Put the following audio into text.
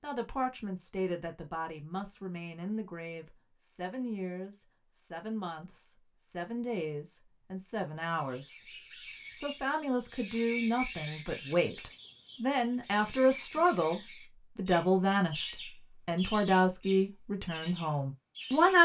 though the parchment stated that the body must remain in the grave 7 years, 7 months, 7 days, and 7 hours. So Famulus could do nothing but wait. Then, after a struggle, the devil vanished, and Twardowski returned home.